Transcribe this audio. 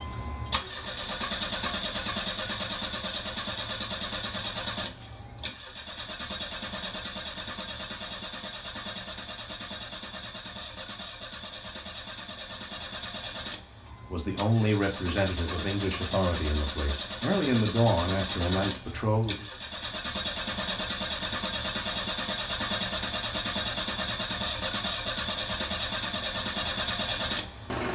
Was the only representative of English authority in the place. Early in the dawn, after a night's patrol,